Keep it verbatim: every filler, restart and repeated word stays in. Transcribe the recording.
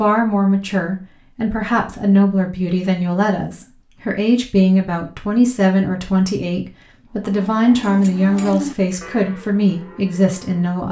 far more mature and perhaps a nobler beauty than Yoletta's, her age being about twenty-seven or twenty-eight, but the divine charm in the young girl's face could, for me, exist in no